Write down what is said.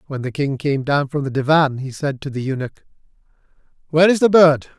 When the king came down from the divan, he said to the eunuch, "Where is the bird